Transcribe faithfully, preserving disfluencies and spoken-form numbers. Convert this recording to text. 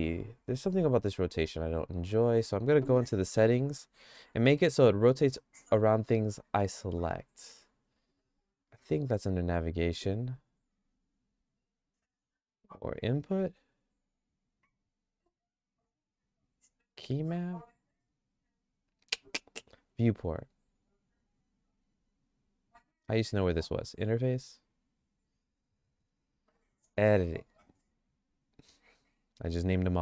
there's something about this rotation I don't enjoy, so I'm going to go into the settings and make it so it rotates around things I select. I think that's under navigation or input. Key map. Viewport. I used to know where this was. Interface. Editing. I just named them all.